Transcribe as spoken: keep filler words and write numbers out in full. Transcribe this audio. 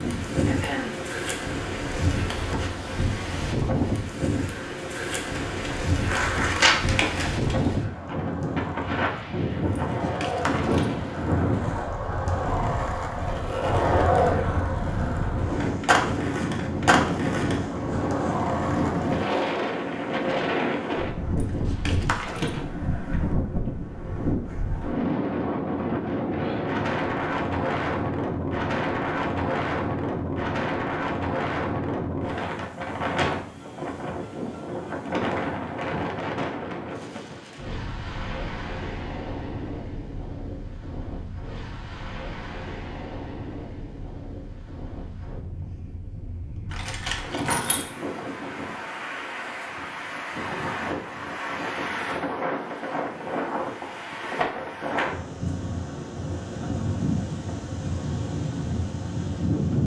(no speech)